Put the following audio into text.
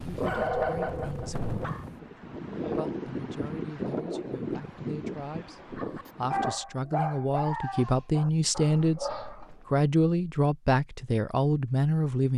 who predict great things. But the majority of those who go back to their tribes, after struggling a while to keep up their new standards, gradually drop back to their old manner of living.